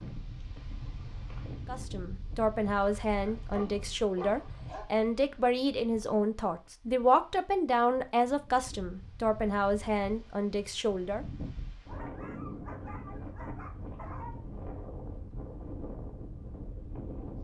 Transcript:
Custom. Torpenhow's hand on Dick's shoulder, and Dick buried in his own thoughts. They walked up and down as of custom. Torpenhow's hand on Dick's shoulder.